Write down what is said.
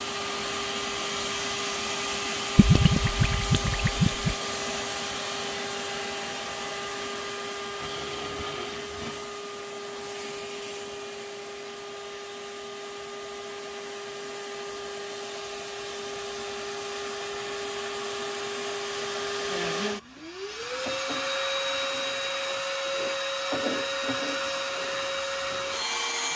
(no speech)